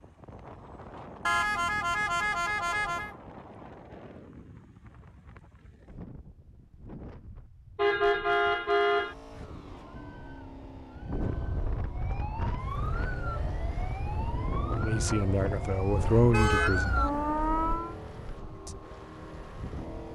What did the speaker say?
Macy and Agatha were thrown into prison.